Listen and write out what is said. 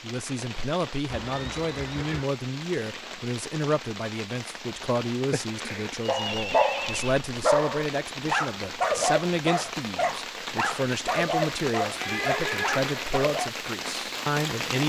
Ulysses and Penelope had not enjoyed their union more than a year when it was interrupted by the events which called Ulysses to the Trojan War. This led to the celebrated expedition of the 7 against Thebes, which furnished ample materials for the epic and tragic poets of Greece. Time of any